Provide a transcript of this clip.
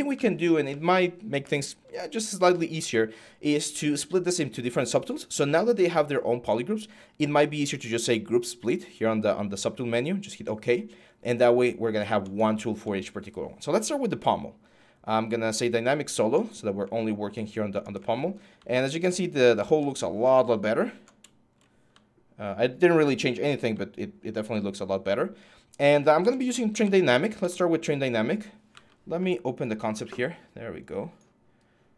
we can do, and it might make things just slightly easier, is to split this into different subtools. So now that they have their own polygroups, it might be easier to just say group split here on the subtool menu. Just hit OK, and that way we're going to have one tool for each particular one. So let's start with the pommel. I'm going to say dynamic solo so that we're only working here on the pommel. And as you can see, the whole looks a lot better. I didn't really change anything, but it definitely looks a lot better. And I'm going to be using Train Dynamic. Let's start with Train Dynamic. Let me open the concept here. There we go.